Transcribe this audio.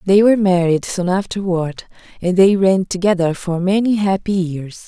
They were married soon afterward, and they reigned together for many happy years.